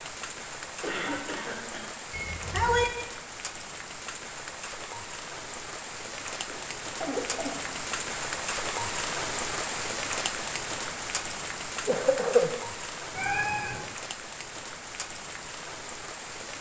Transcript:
(no speech)